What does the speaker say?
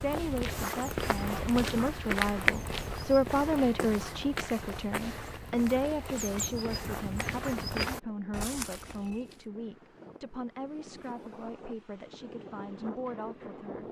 Fanny was the best friend and was the most reliable, so her father made her his chief secretary, and day after day she worked with him, having to postpone her own book from week to week, to pawn every scrap of white paper that she could find and board off with her.